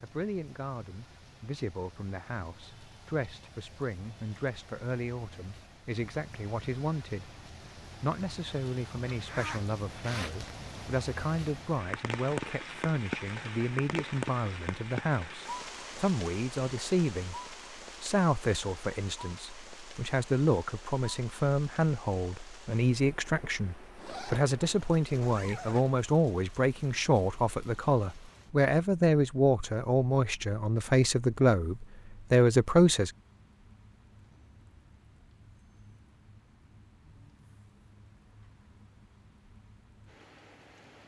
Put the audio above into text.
A brilliant garden, visible from the house, dressed for spring and dressed for early autumn, is exactly what is wanted. Not necessarily from any special love of flowers, but as a kind of bright and well-kept furnishing of the immediate environment of the house. Some weeds are deceiving. Sow thistle, for instance, which has the look of promising firm handhold and easy extraction, but has a disappointing way of almost always breaking short off at the collar. Wherever there is water or moisture on the face of the globe, there is a process